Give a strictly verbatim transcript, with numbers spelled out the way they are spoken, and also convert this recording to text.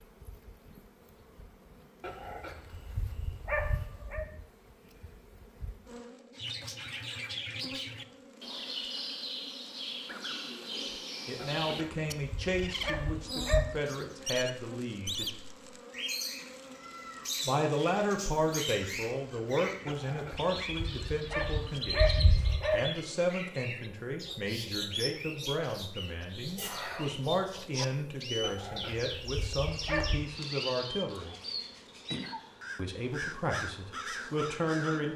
It now became a chase in which the Confederates had the lead. By the latter part of April, the work was in a partially defensible condition, and the seventh Infantry, Major Jacob Brown commanding, was marched in to garrison it with some few pieces of artillery, which, able to practice it, will turn her into